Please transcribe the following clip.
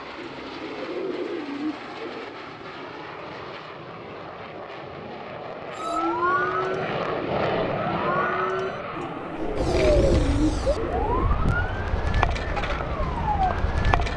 (no speech)